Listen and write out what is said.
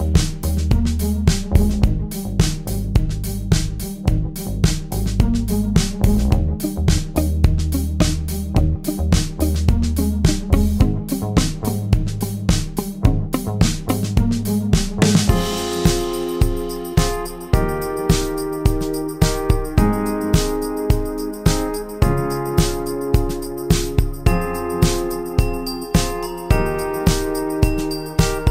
(no speech)